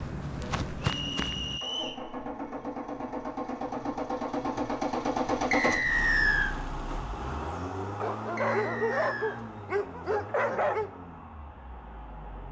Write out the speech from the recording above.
(no speech)